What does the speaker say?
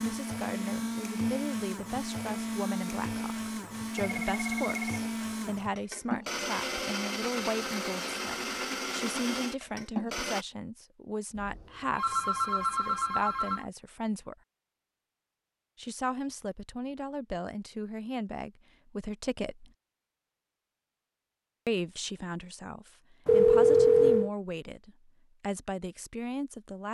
Mrs. Gardner was admittedly the best-dressed woman in Blackhawk, drove the best horse, and had a smart cap and a little white and gold sled. She seemed indifferent to her possessions, was not half so solicitous about them as her friends were. She saw him slip a $20 bill into her handbag with her ticket. Grave she found herself, and positively more weighted, as by the experience of the last